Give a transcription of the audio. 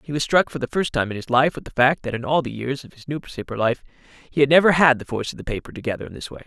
He was struck for the first time in his life with the fact that in all the years of his newspaper life, he had never had the force of the paper together in this way.